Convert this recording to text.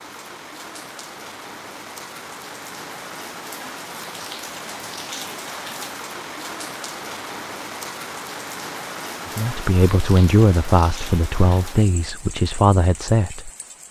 Not be able to endure the fast for the 12 days which his father had set,